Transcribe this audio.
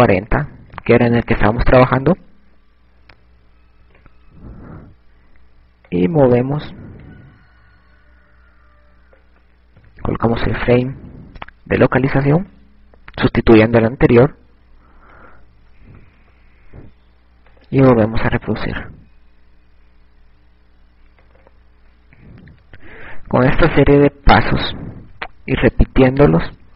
40, que era en el que estábamos trabajando, y movemos, colocamos el frame de localización sustituyendo el anterior y volvemos a reproducir. Con esta serie de pasos y repitiéndolos